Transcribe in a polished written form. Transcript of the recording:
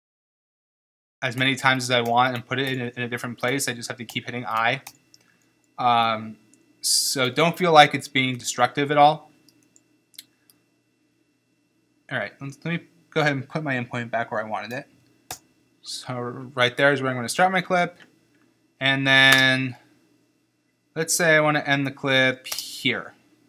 as many times as I want and put it in a different place. I just have to keep hitting I. So don't feel like it's being destructive at all. Alright, let me go ahead and put my endpoint back where I wanted it. So right there is where I'm going to start my clip. And then let's say I want to end the clip here.